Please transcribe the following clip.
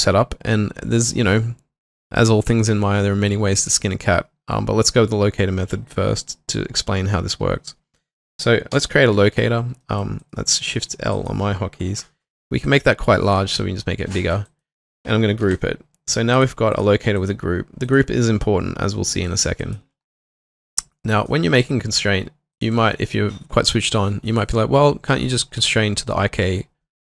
setup. And there's, you know, as all things in Maya, there are many ways to skin a cat. But let's go with the locator method first to explain how this works. So let's create a locator. That's Shift L on my hotkeys. We can make that quite large, so we can just make it bigger. And I'm going to group it. So now we've got a locator with a group. The group is important, as we'll see in a second. Now, when you're making constraint, you might, if you're quite switched on, you might be like, well, can't you just constrain to the IK